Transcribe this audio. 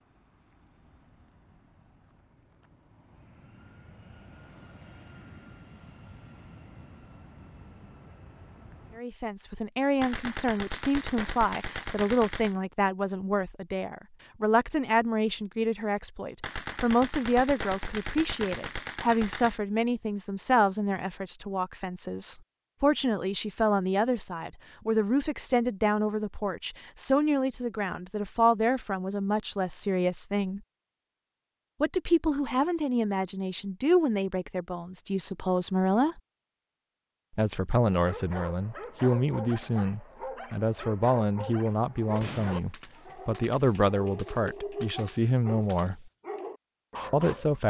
Fence with an airy unconcern which seemed to imply that a little thing like that wasn't worth a dare. Reluctant admiration greeted her exploit, for most of the other girls could appreciate it, having suffered many things themselves in their efforts to walk fences. Fortunately, she fell on the other side, where the roof extended down over the porch, so nearly to the ground that a fall therefrom was a much less serious thing. What do people who haven't any imagination do when they break their bones, do you suppose, Marilla? As for Pellinore, said Merlin, he will meet with you soon, and as for Balin, he will not be long from you. But the other brother will depart, ye shall see him no more. Called it so fast